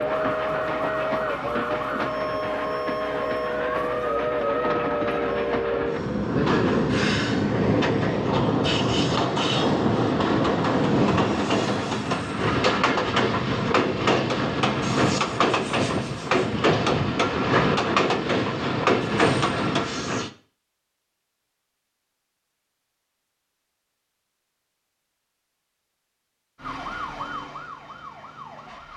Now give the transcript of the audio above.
(no speech)